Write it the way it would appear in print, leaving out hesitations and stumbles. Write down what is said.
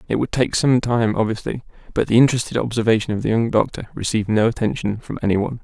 It would take some time, obviously, but the interested observation of the young doctor received no attention from anyone.